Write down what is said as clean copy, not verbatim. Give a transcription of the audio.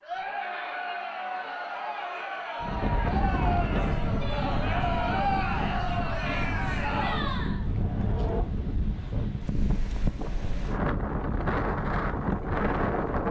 (no speech)